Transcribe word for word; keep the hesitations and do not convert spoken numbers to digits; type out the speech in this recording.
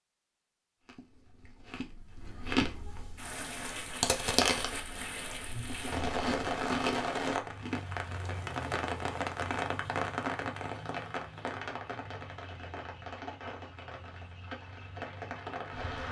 (no speech)